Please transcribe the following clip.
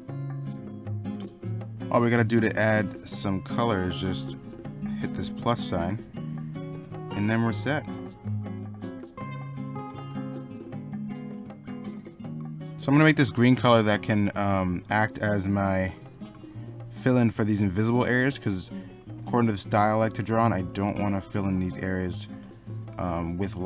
All we gotta do to add some color is just hit this plus sign, and then we're set. So I'm gonna make this green color that can act as my fill-in for these invisible areas, because according to the style I like to draw on, I don't want to fill in these areas with